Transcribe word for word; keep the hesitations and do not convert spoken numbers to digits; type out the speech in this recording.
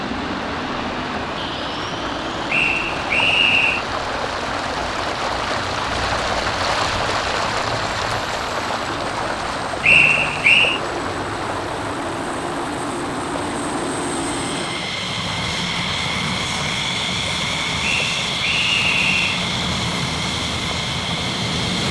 (no speech)